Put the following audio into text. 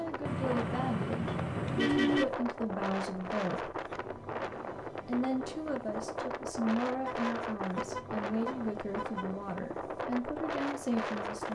a good deal of baggage, which we put into the bows of the boat. And then 2 of us took Sonora in our arms and Lady Wicker through the water, and put her down safely in the stern.